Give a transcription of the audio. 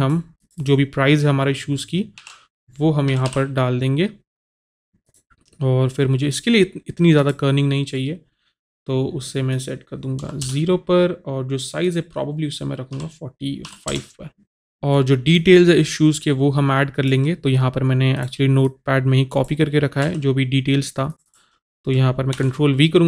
हम जो भी प्राइस है हमारे शूज़ की वो हम यहाँ पर डाल देंगे। और फिर मुझे इसके लिए इतनी ज़्यादा कर्निंग नहीं चाहिए, तो उससे मैं सेट कर दूंगा 0 पर, और जो साइज़ है प्रॉब्ली उससे मैं रखूँगा 45 पर। और जो डिटेल्स है इस शूज़ के वो हम ऐड कर लेंगे। तो यहाँ पर मैंने एक्चुअली नोटपैड में ही कॉपी करके रखा है जो भी डिटेल्स था, तो यहाँ पर मैं Ctrl+V करूँगा